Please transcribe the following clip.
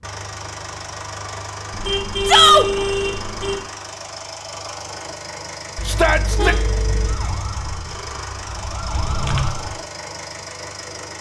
No! Stand still!